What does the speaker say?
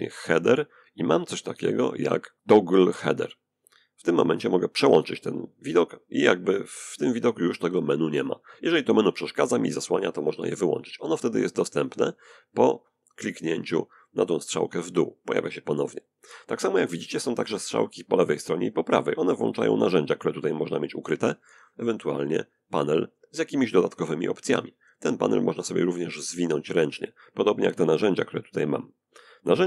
header i mam coś takiego jak toggle header. W tym momencie mogę przełączyć ten widok i jakby w tym widoku już tego menu nie ma. Jeżeli to menu przeszkadza mi, zasłania, to można je wyłączyć. Ono wtedy jest dostępne po kliknięciu na tą strzałkę w dół. Pojawia się ponownie. Tak samo jak widzicie, są także strzałki po lewej stronie i po prawej. One włączają narzędzia, które tutaj można mieć ukryte, ewentualnie panel z jakimiś dodatkowymi opcjami. Ten panel można sobie również zwinąć ręcznie, podobnie jak te narzędzia, które tutaj mam.